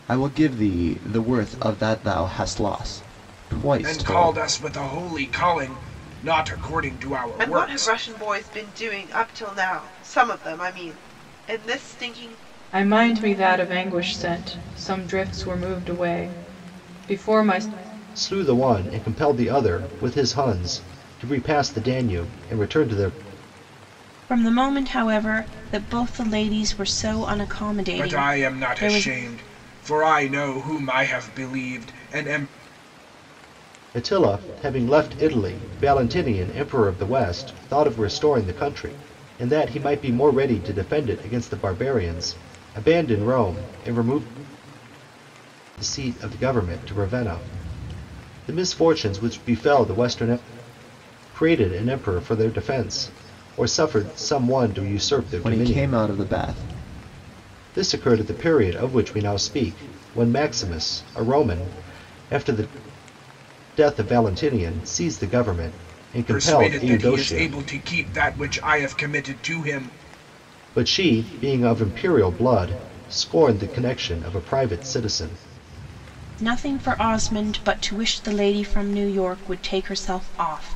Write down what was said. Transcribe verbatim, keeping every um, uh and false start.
I will give thee the worth of that thou hast lost. Twice and told. Called us with a holy calling, not according to our and works. And what have Russian boys been doing up till now? Some of them, I mean. And this stinking... I mind me that of anguish sent, some drifts were moved away. Before my... slew the one and compelled the other, with his Huns, to repass the Danube and return to their... From the moment, however, that both the ladies were so unaccommodating... But I am not ashamed, was... for I know whom I have believed, and am... Attila, having left Italy, Valentinian, Emperor of the West, thought of restoring the country, and that he might be more ready to defend it against the barbarians, abandoned Rome and removed the seat of the government to Ravenna. The misfortunes which befell the Western Empire created an emperor for their defense, or suffered some one to usurp their when dominion. When he came out of the bath. This occurred at the period of which we now speak, when Maximus, a Roman, after the death of Valentinian, seized the government and compelled Eudocia. That he is able to keep that which I have committed to him. But she, being of imperial blood, scorned the connection of a private citizen. Nothing for Osmond but to wish the lady from New York would take herself off,